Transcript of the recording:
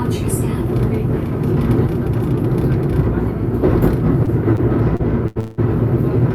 (no speech)